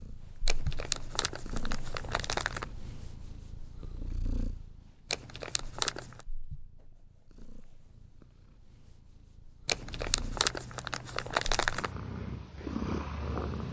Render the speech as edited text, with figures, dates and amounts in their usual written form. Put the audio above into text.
(no speech)